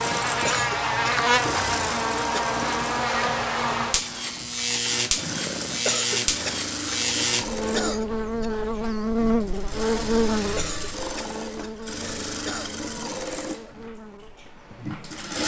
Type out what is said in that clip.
(no speech)